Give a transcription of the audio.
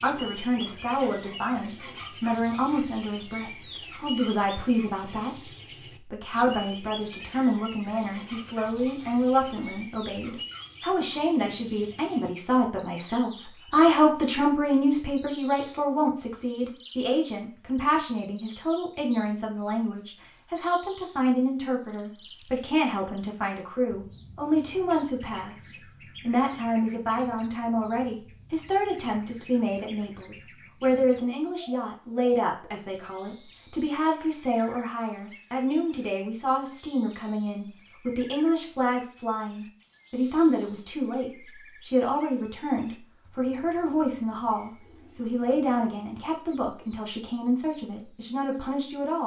Arthur returned a scowl of defiance, muttering almost under his breath, "I'll do as I please about that." But cowed by his brother's determined look and manner, he slowly and reluctantly obeyed. How ashamed I should be if anybody saw it but myself. I hope the trumpery newspaper he writes for won't succeed. The agent, compassionating his total ignorance of the language, has helped him to find an interpreter, but can't help him to find a crew. Only 2 months have passed, and that time is a bygone time already. His third attempt is to be made at Naples, where there is an English yacht laid up, as they call it, to be had for sale or hire. At noon today we saw a steamer coming in, with the English flag flying, but he found that it was too late. She had already returned, for he heard her voice in the hall, so he lay down again and kept the book until she came in search of it. It should not have punished you at all.